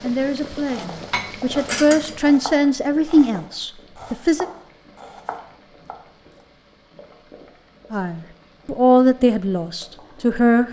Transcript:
and there is a pleasure which at first transcends everything else. The physical are all that they had lost. To her,